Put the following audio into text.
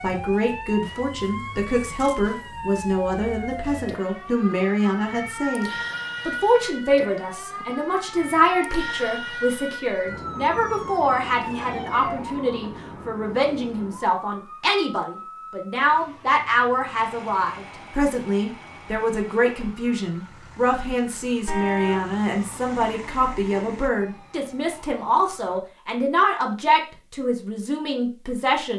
By great good fortune, the cook's helper was no other than the peasant girl whom Mariana had saved. But fortune favored us, and a much-desired picture was secured. Never before had he had an opportunity for revenging himself on anybody, but now that hour has arrived. Presently, there was a great confusion. Rough hands seized Mariana, and somebody caught the yellow bird. Dismissed him also, and did not object to his resuming possession